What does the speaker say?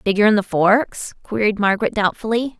Figure in the forks? Queried Margaret doubtfully.